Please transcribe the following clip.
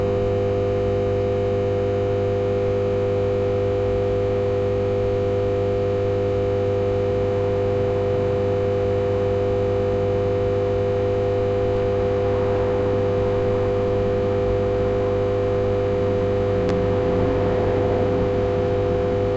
(no speech)